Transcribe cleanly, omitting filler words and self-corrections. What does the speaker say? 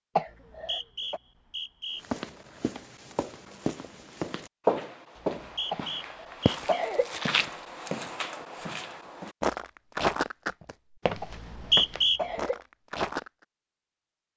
(no speech)